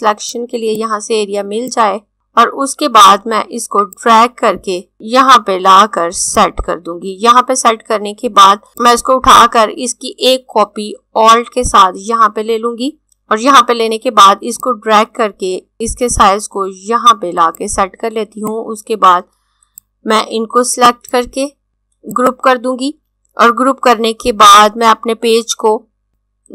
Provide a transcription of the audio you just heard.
Selection के लिए यहाँ से एरिया मिल जाए और उसके बाद मैं इसको ड्रैग करके यहाँ पे लाकर सेट कर दूंगी। यहाँ पे सेट करने के बाद मैं इसको उठाकर इसकी एक कॉपी ऑल्ट के साथ यहाँ पे ले लूंगी और यहाँ पे लेने के बाद इसको ड्रैग करके इसके साइज को यहाँ पे लाके सेट कर लेती हूँ। उसके बाद मैं इनको सिलेक्ट करके ग्रुप कर दूंगी और ग्रुप करने के बाद मैं अपने पेज को